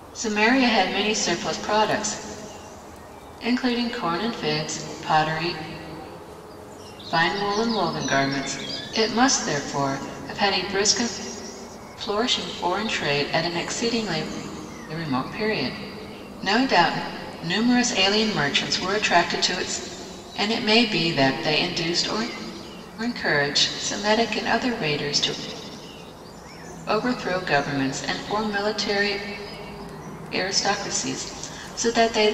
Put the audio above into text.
Samaria had many surplus products, including corn and figs, pottery, fine wool and woven garments. It must, therefore, have had a brisk and flourishing foreign trade at an exceedingly remote period. No doubt, numerous alien merchants were attracted to it, and it may be that they induced or encouraged Semitic and other raiders to overthrow governments and form military aristocracies, so that they